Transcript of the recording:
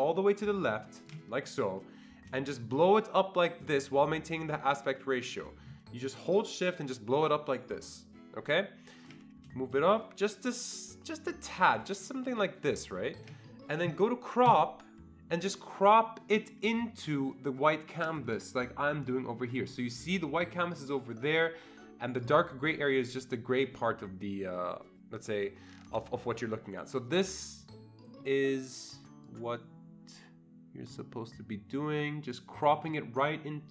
all the way to the left, like so, and just blow it up like this while maintaining the aspect ratio. You just hold shift and just blow it up like this, okay? Move it up just a tad, just something like this, right? And then go to crop and just crop it into the white canvas like I'm doing over here. So you see the white canvas is over there and the dark gray area is just the gray part of the, let's say, of what you're looking at. So this is what you're supposed to be doing, just cropping it right into